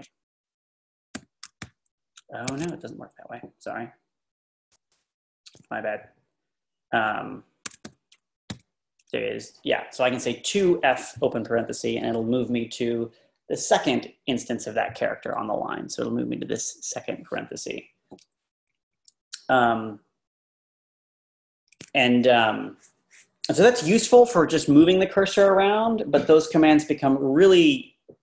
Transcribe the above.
Oh no, it doesn't work that way. Sorry. My bad. There is, yeah, so I can say 2f open parenthesis and it'll move me to the second instance of that character on the line. So it'll move me to this second parenthesis. So that's useful for just moving the cursor around, but those commands become really